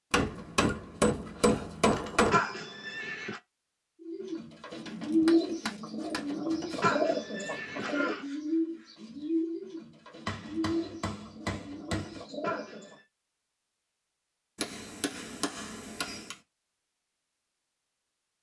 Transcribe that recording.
(no speech)